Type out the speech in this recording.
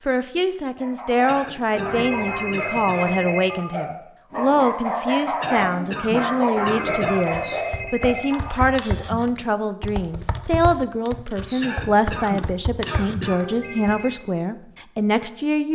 For a few seconds, Daryl tried vainly to recall what had awakened him. Low, confused sounds occasionally reached his ears, but they seemed part of his own troubled dreams. The tale of the girl's person blessed by a bishop at St. George's, Hanover Square, and next year